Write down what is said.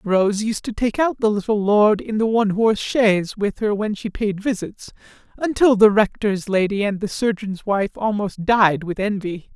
Rose used to take out the little lord in the one-horse chaise with her when she paid visits, until the rector's lady and the surgeon's wife almost died with envy.